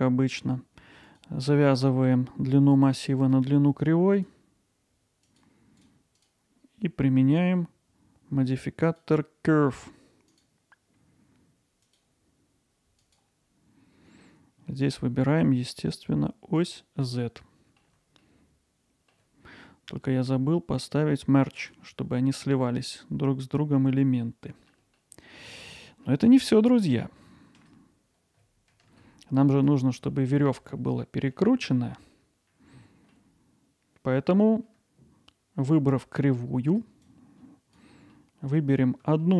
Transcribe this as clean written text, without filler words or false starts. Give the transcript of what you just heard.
как обычно. Завязываем длину массива на длину кривой и применяем модификатор Curve. Здесь выбираем, естественно, ось Z. Только я забыл поставить Merge, чтобы они сливались друг с другом элементы. Но это не все, друзья. Нам же нужно, чтобы веревка была перекручена. Поэтому, выбрав кривую, выберем одну